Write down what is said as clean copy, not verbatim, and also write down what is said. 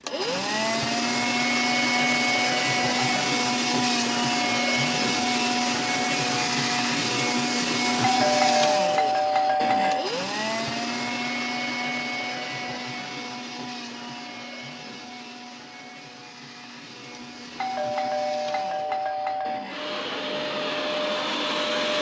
(no speech)